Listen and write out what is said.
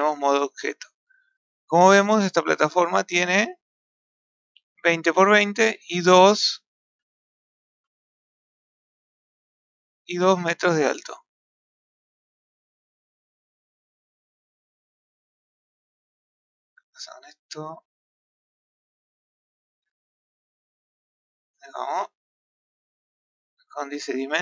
tenemos modo objeto. Como vemos, esta plataforma tiene 20 por 20 y 2 metros de alto. Pasamos esto. Vamos. Con dice dimension.